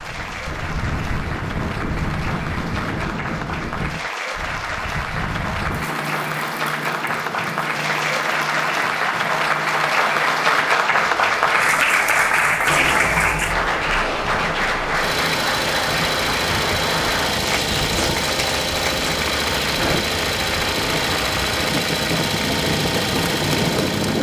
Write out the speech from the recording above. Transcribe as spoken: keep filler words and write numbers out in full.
(no speech)